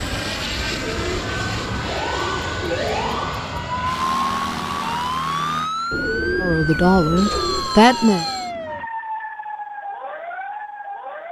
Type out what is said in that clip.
$1. That meant